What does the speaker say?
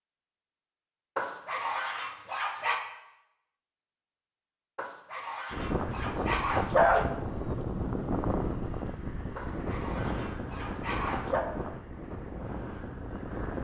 (no speech)